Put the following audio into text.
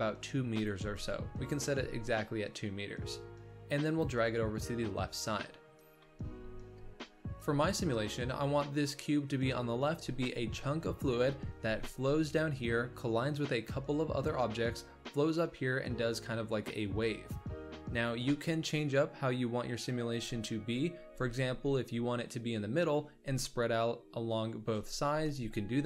about 2 meters or so. We can set it exactly at 2 meters. And then we'll drag it over to the left side. For my simulation, I want this cube to be on the left to be a chunk of fluid that flows down here, collides with a couple of other objects, flows up here, and does kind of like a wave. Now you can change up how you want your simulation to be. For example, if you want it to be in the middle and spread out along both sides, you can do